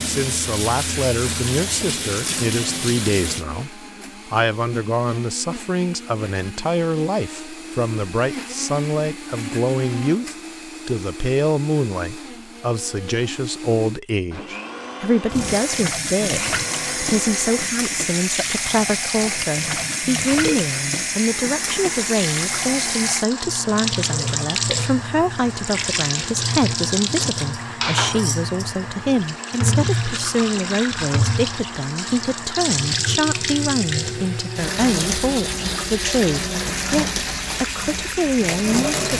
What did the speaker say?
Since the last letter from your sister, it is 3 days now, I have undergone the sufferings of an entire life, from the bright sunlight of glowing youth to the pale moonlight of sagacious old age. Everybody does with Dick, because he's so handsome and such a clever courser. He drew nearer, and the direction of the rain caused him so to slant his umbrella that from her height above the ground his head was invisible, as she was also to him. Instead of pursuing the roadway as Dick had done, he had turned sharply round into her own fault. The truth, yet a critical ear might have